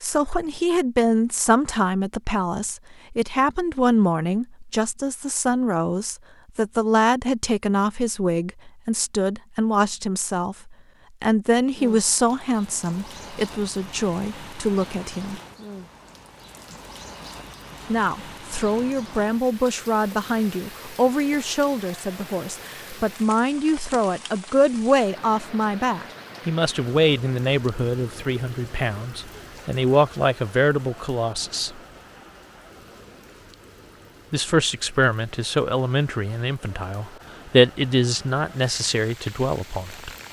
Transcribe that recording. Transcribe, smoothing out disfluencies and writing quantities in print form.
So when he had been some time at the palace, it happened one morning, just as the sun rose, that the lad had taken off his wig and stood and washed himself, and then he was so handsome it was a joy to look at him. "Now, throw your bramble bush rod behind you, over your shoulder," said the horse, "but mind you throw it a good way off my back." He must have weighed in the neighborhood of 300 pounds, and he walked like a veritable colossus. This first experiment is so elementary and infantile that it is not necessary to dwell upon it.